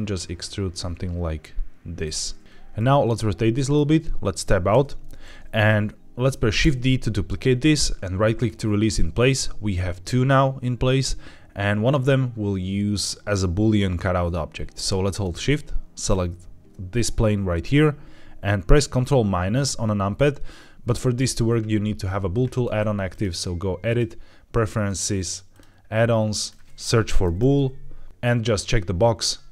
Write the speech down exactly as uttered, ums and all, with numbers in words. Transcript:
just extrude something like this. And now let's rotate this a little bit, let's tab out, and let's press Shift D to duplicate this and right click to release in place. We have two now in place, and one of them we'll use as a Boolean cutout object. So let's hold Shift, select this plane right here, and press Control minus on a numpad. But for this to work, you need to have a Bool tool add-on active, so go Edit, Preferences, Add-ons, search for Bool, and just check the box